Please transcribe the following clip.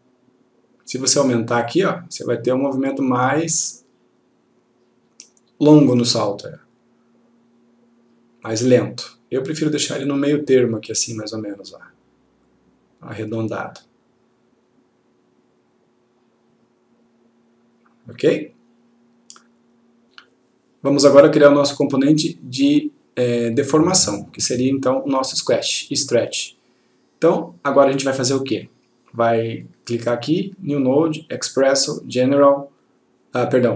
Se você aumentar aqui, ó, você vai ter um movimento mais longo no salto, mais lento. Eu prefiro deixar ele no meio termo aqui, assim, mais ou menos, ó, arredondado. Ok? Vamos agora criar o nosso componente de deformação, que seria então o nosso stretch. Então, agora a gente vai fazer o quê? Vai clicar aqui, New Node, Expresso, General,